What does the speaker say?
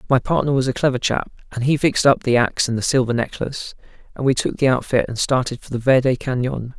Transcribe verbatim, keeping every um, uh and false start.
My partner was a clever chap, and he fixed up the axe and the silver necklace, and we took the outfit and started for the Verde Canyon.